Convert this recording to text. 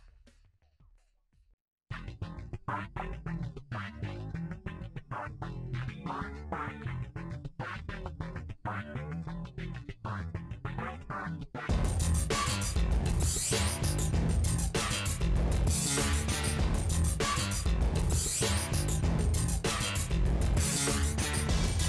(no speech)